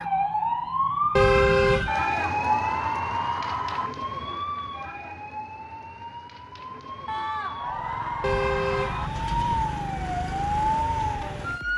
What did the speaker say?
(no speech)